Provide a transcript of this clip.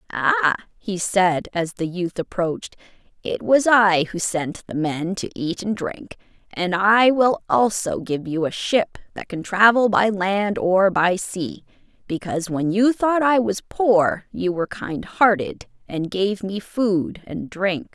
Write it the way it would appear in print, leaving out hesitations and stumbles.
"Ah," he said as the youth approached, "it was I who sent the men to eat and drink, and I will also give you a ship that can travel by land or by sea, because when you thought I was poor, you were kind-hearted and gave me food and drink."